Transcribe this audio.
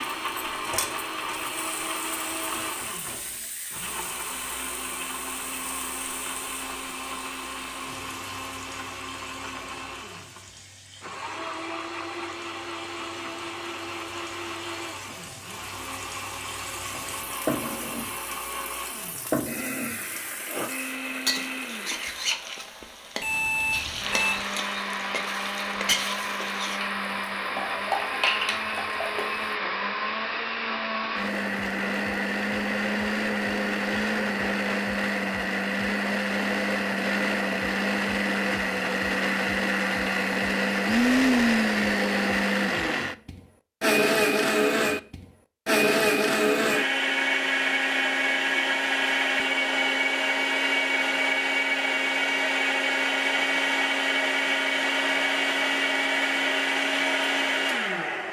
(no speech)